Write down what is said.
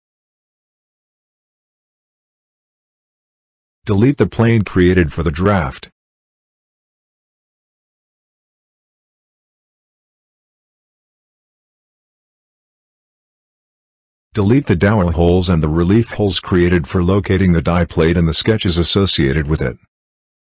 Delete the plane created for the draft. Delete the dowel holes and the relief holes created for locating the die plate and the sketches associated with it.